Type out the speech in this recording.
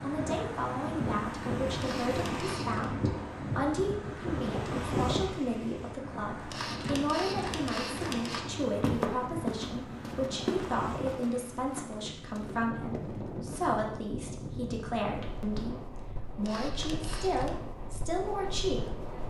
On the day following that on which the verdict was found, Undie convened a special committee of the club in order that he might submit to it a proposition which he thought it indispensable should come from him. So, at least, he declared Undie. More cheap still more cheap,